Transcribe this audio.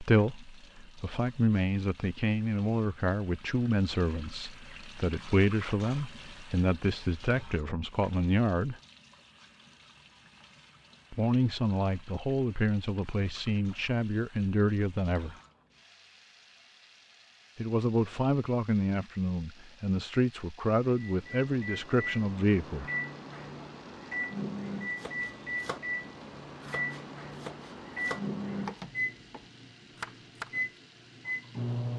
Still, the fact remains that they came in a motor car with 2 menservants, that it waited for them, and that this detective from Scotland Yard, morning sunlight, the whole appearance of the place seemed shabbier and dirtier than ever. It was about 5 o'clock in the afternoon, and the streets were crowded with every description of vehicle.